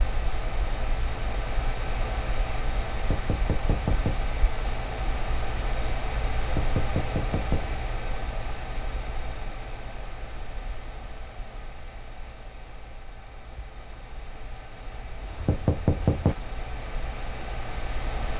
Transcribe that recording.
(no speech)